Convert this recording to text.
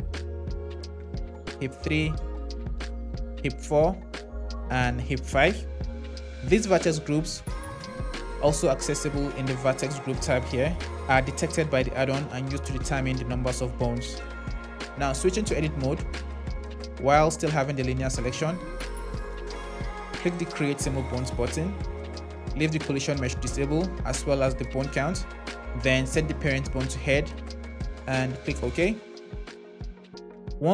hip 3, hip 4, and hip 5. These vertex groups, also accessible in the vertex group tab here, are detected by the add-on and used to determine the numbers of bones. Now switching to edit mode, while still having the linear selection, click the create symbol bones button, leave the collision mesh disabled as well as the bone count, then set the parent bone to head and click OK.